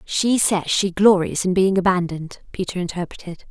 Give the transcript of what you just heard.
She says she glories in being abandoned, Peter interpreted.